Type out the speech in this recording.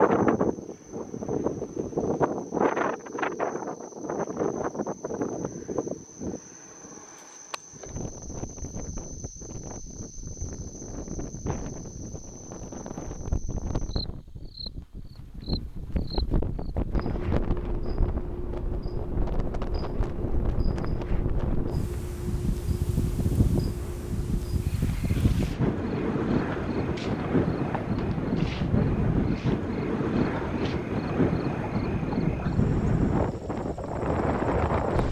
(no speech)